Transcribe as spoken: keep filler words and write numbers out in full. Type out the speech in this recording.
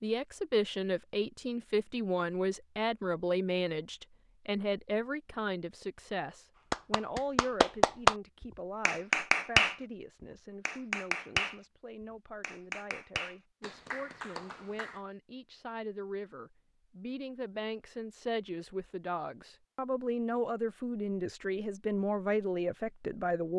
The exhibition of eighteen fifty-one was admirably managed, and had every kind of success. When all Europe is eating to keep alive, fastidiousness and food notions must play no part in the dietary. The sportsmen went on each side of the river, beating the banks and sedges with the dogs. Probably no other food industry has been more vitally affected by the war.